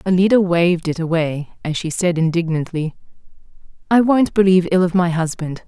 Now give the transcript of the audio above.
Alida waved it away as she said indignantly, "I won't believe ill of my husband.